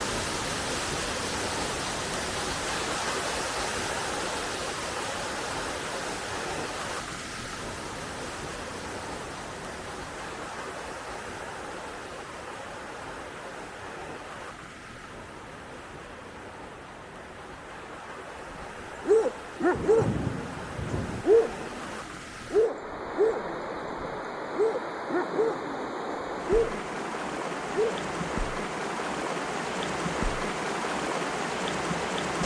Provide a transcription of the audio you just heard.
(no speech)